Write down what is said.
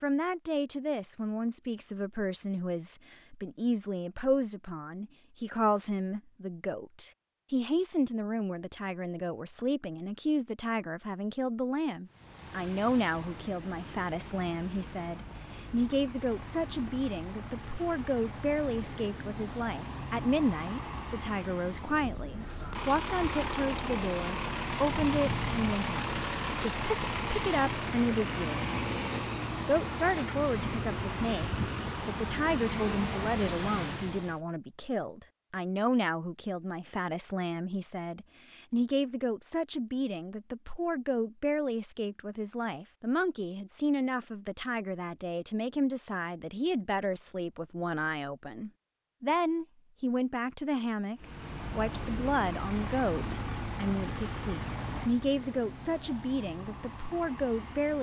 From that day to this, when one speaks of a person who has been easily imposed upon, he calls him the goat. He hastened to the room where the tiger and the goat were sleeping, and accused the tiger of having killed the lamb. "I know now who killed my fattest lamb," he said. And he gave the goat such a beating that the poor goat barely escaped with his life. At midnight, the tiger rose quietly, walked on tiptoe to the door, opened it, and went out. "Just pick it up, and it is yours." Goat started forward to pick up the snake, but the tiger told him to let it alone. He did not want to be killed. "I know now who killed my fattest lamb," he said. And he gave the goat such a beating that the poor goat barely escaped with his life. The monkey had seen enough of the tiger that day to make him decide that he had better sleep with one eye open. Then he went back to the hammock, wiped the blood on the goat, and went to sleep. And he gave the goat such a beating that the poor goat barely